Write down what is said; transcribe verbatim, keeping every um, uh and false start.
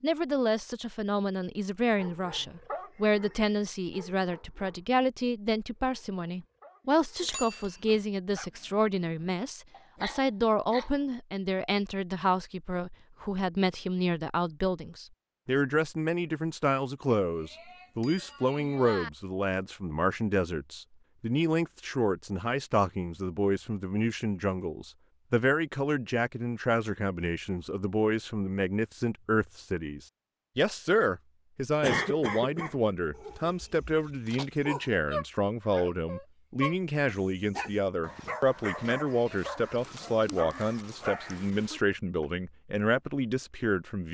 Nevertheless, such a phenomenon is rare in Russia, where the tendency is rather to prodigality than to parsimony. While Tychkov was gazing at this extraordinary mess, a side door opened and there entered the housekeeper who had met him near the outbuildings. They were dressed in many different styles of clothes, the loose flowing robes of the lads from the Martian deserts, the knee-length shorts and high stockings of the boys from the Venusian jungles, the vari-colored jacket and trouser combinations of the boys from the magnificent Earth cities. Yes, sir. His eyes still wide with wonder, Tom stepped over to the indicated chair and Strong followed him, leaning casually against the other. Abruptly, Commander Walters stepped off the slidewalk onto the steps of the administration building and rapidly disappeared from view.